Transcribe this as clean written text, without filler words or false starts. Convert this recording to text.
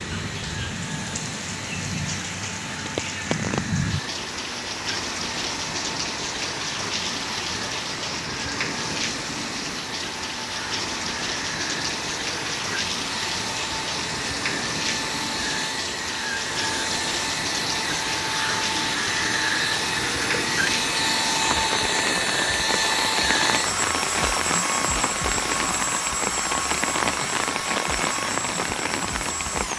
(no speech)